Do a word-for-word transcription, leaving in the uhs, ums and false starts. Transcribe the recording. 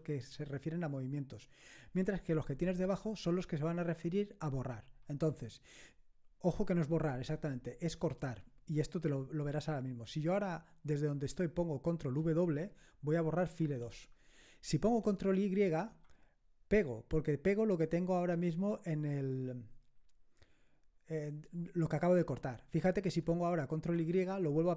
que se refieren a movimientos, mientras que los que tienes debajo son los que se van a referir a borrar. Entonces, ojo que no es borrar exactamente, es cortar. Y esto te lo, lo verás ahora mismo. Si yo ahora desde donde estoy pongo control W, voy a borrar file dos. Si pongo control Y, pego, porque pego lo que tengo ahora mismo en el... Eh, lo que acabo de cortar. Fíjate que si pongo ahora control Y, lo vuelvo a